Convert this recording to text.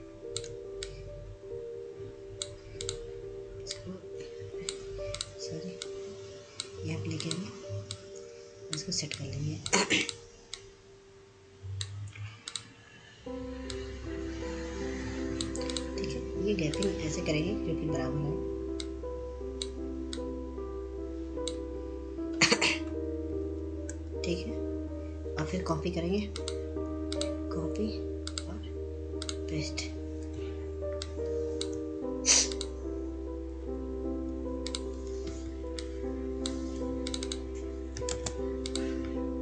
Gap लेके आएंगे, इसको सेट कर लेंगे। ठीक है, ये गैपिंग ऐसे करेंगे क्योंकि बराबर है। ठीक है, और फिर कॉपी करेंगे, कॉपी और पेस्ट।